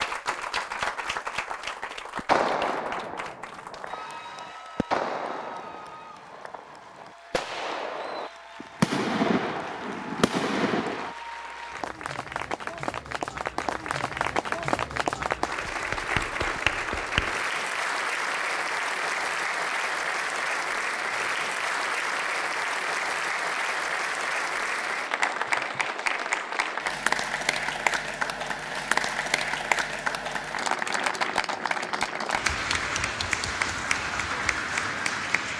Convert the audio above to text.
(no speech)